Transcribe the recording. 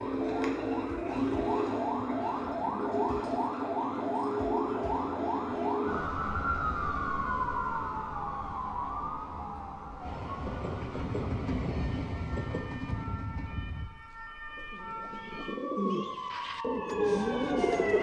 (no speech)